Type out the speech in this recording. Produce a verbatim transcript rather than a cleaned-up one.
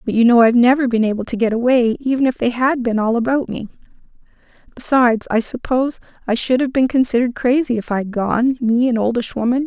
But you know I've never been able to get away, even if they had been all about me. Besides, I suppose I should have been considered crazy if I'd gone, me, an oldish woman,